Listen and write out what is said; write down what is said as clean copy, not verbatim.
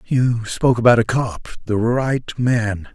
You spoke about a cop, the right man.